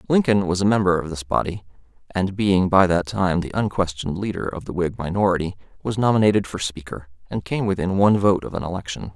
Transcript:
Lincoln was a member of this body, and being by that time the unquestioned leader of the Whig minority, was nominated for Speaker and came within 1 vote of an election.